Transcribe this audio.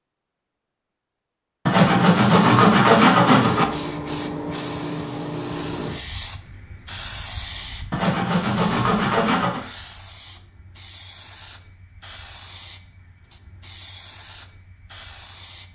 (no speech)